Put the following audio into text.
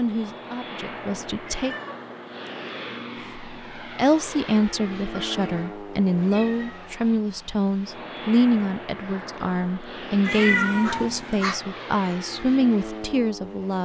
whose object was to take. Elsie answered with a shudder, and in low, tremulous tones, leaning on Edward's arm, and gazing into his face with eyes swimming with tears of love.